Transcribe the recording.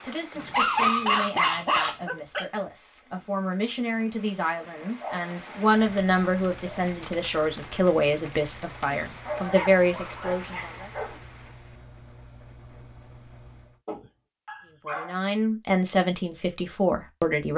To this description we may add that of Mr. Ellis, a former missionary to these islands, and one of the number who have descended to the shores of Kilauea's abyss of fire. Of the various explosions on 1749 and 1754, recorded